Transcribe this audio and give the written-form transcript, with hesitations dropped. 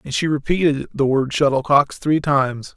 and she repeated the word shuttlecocks 3 times.